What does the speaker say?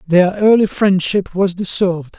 Their early friendship was dissolved.